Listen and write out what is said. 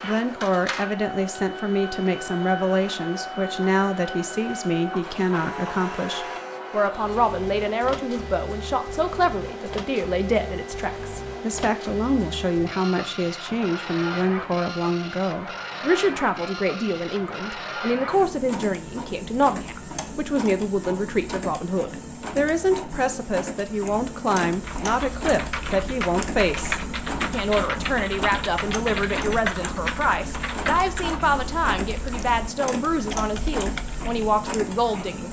Glencore evidently sent for me to make some revelations, which now that he sees me, he cannot accomplish." Whereupon Robin laid an arrow to his bow and shot so cleverly that the deer lay dead in its tracks. This fact alone will show you how much he has changed from the Glencore of long ago. Richard travelled a great deal in England, and in the course of his journeying came to Nottingham, which was near the woodland retreat of Robin Hood. "There isn't a precipice that he won't climb, not a cliff that he won't face." "You can't order eternity wrapped up and delivered at your residence for a price, but I've seen Father Time get pretty bad stone bruises on his heels when he walked through the gold diggings